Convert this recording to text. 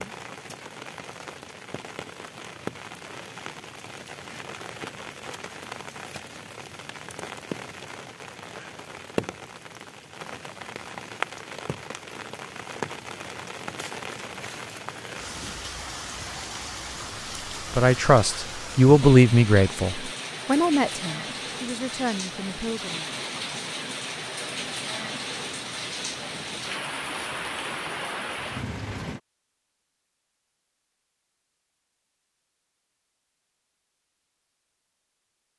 But I trust you will believe me grateful. When I met him, he was returning from a pilgrimage.